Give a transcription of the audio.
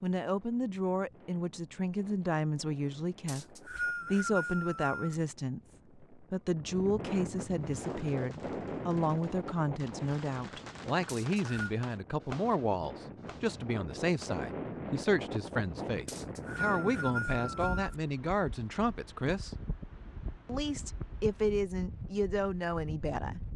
When I opened the drawer in which the trinkets and diamonds were usually kept, these opened without resistance. But the jewel cases had disappeared, along with their contents, no doubt. Likely he's in behind a couple more walls, just to be on the safe side. He searched his friend's face. How are we going past all that many guards and trumpets, Chris? At least, if it isn't, you don't know any better.